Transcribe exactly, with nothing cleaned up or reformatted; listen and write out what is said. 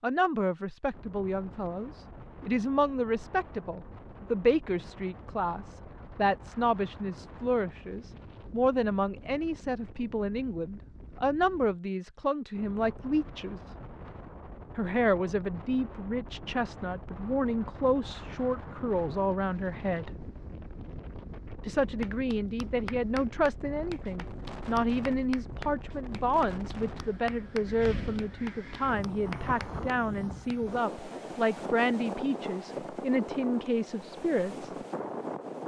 A number of respectable young fellows. It is among the respectable, the Baker Street class, that snobbishness flourishes, more than among any set of people in England. A number of these clung to him like leeches. Her hair was of a deep, rich chestnut, but worn in close, short curls all round her head. To such a degree, indeed, that he had no trust in anything, not even in his parchment bonds, which, the better to preserve from the tooth of time, he had packed down and sealed up, like brandy peaches, in a tin case of spirits.